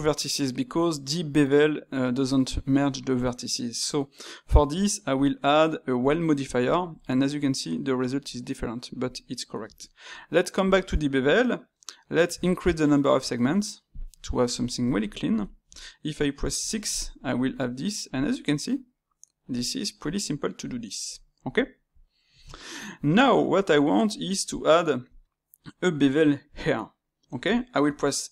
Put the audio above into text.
vertices because the bevel doesn't merge the vertices. So for this I will add a while modifier, and as you can see the result is different, but it's correct. Let's come back to the bevel. Let's increase the number of segments to have something really clean. If I press 6 I will have this, and as you can see this is pretty simple to do this. Okay? Now what I want is to add a bevel here. Okay? I will press